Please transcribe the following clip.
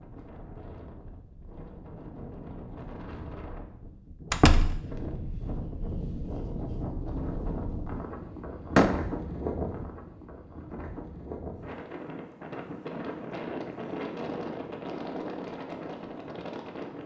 (no speech)